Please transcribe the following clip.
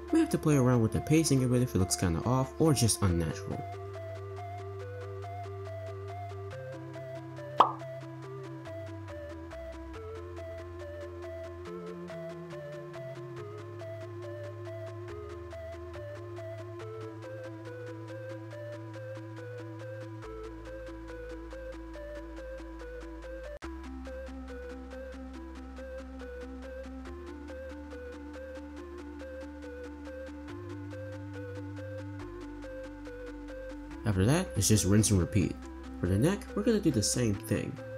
You may have to play around with the pacing of it if it looks kinda off or just unnatural. After that, it's just rinse and repeat. For the neck, we're going to do the same thing.